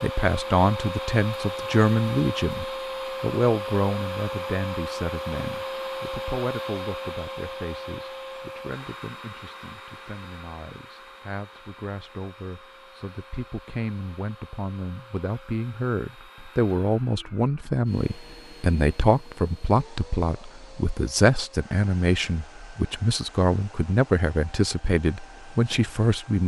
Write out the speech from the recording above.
They passed on to the tents of the German Legion, a well-grown and rather dandy set of men, with a poetical look about their faces, which rendered them interesting to feminine eyes. Paths were grassed over, so that people came and went upon them without being heard. They were almost one family, and they talked from plot to plot with a zest and animation which Mrs. Garland could never have anticipated when she first removed